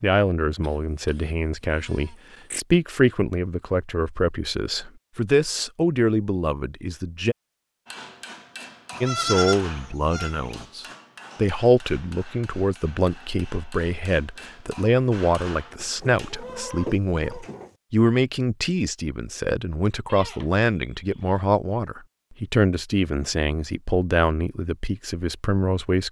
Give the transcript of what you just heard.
"The Islanders," Mulligan said to Haines casually, "speak frequently of the collector of prepuces. For this, O dearly beloved, is the gem in soul and blood and elements." They halted, looking towards the blunt cape of Bray Head that lay on the water like the snout of a sleeping whale. "You were making tea," Stevens said, "and went across the landing to get more hot water." He turned to Stevens, saying, as he pulled down neatly the peaks of his primrose waistcoat,